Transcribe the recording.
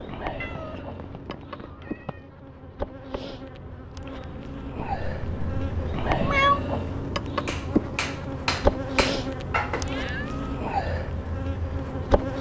(no speech)